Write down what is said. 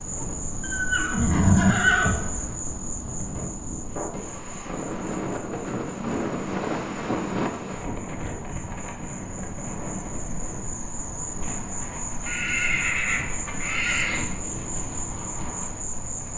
(no speech)